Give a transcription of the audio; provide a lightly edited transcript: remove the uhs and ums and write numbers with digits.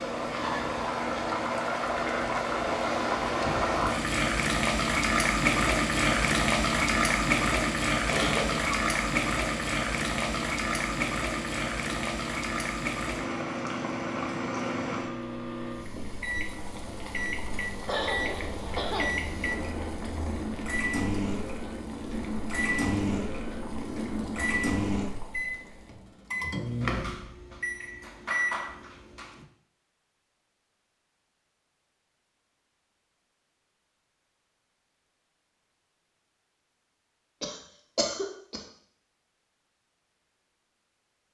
(no speech)